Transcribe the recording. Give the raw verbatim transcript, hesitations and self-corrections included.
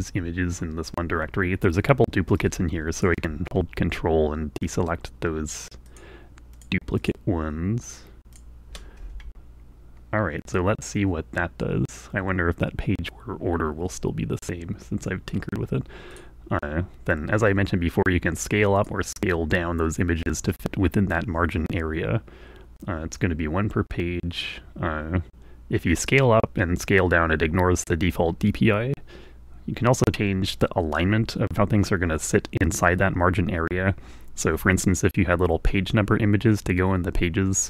images in this one directory. There's a couple duplicates in here, so I can hold control and deselect those duplicate ones. Alright, so let's see what that does. I wonder if that page order will still be the same since I've tinkered with it. Uh, then, as I mentioned before, you can scale up or scale down those images to fit within that margin area. Uh, it's going to be one per page. Uh, if you scale up and scale down, it ignores the default D P I. You can also change the alignment of how things are going to sit inside that margin area. So for instance, if you had little page number images to go in the pages,